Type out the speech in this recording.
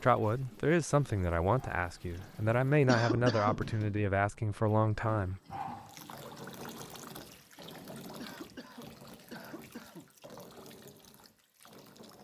Trotwood, there is something that I want to ask you, and that I may not have another opportunity of asking for a long time.